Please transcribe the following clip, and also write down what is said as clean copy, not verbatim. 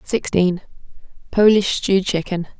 16. Polish stewed chicken.